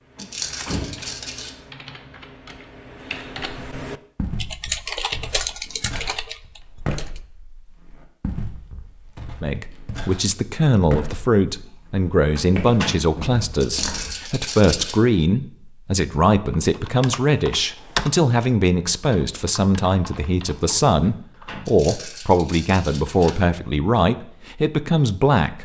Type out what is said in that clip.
nutmeg, which is the kernel of the fruit and grows in bunches or clusters. At first green, as it ripens it becomes reddish, until having been exposed for some time to the heat of the sun, or probably gathered before perfectly ripe, it becomes black